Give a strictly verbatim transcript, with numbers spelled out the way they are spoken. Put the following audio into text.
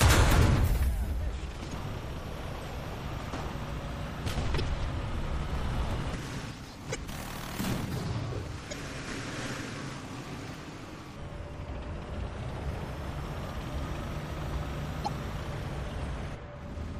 (no speech)